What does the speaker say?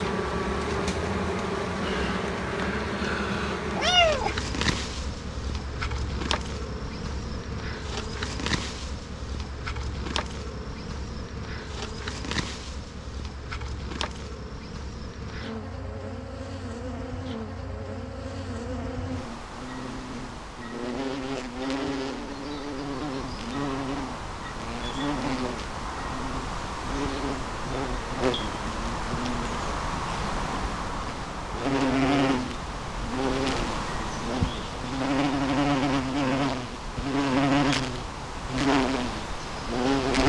(no speech)